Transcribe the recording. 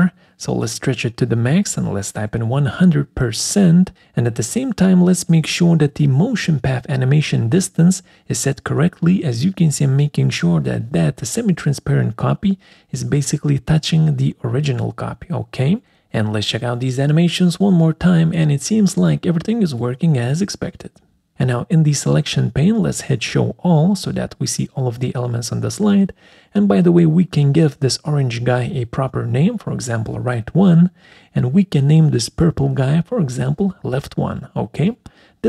So let's stretch it to the max and let's type in 100%. And at the same time, let's make sure that the motion path animation distance is set correctly. As you can see, I'm making sure that that semi-transparent copy is basically touching the original copy, okay? And let's check out these animations one more time, and it seems like everything is working as expected. And now in the selection pane, let's hit show all so that we see all of the elements on the slide. And by the way, we can give this orange guy a proper name, for example, right one, and we can name this purple guy, for example, left one, okay?